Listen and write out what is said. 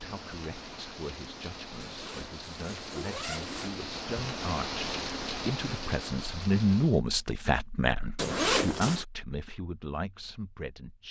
How correct were his judgments when his nurse led him through a stone arch into the presence of an enormously fat man, who asked him if he would like some bread and cheese.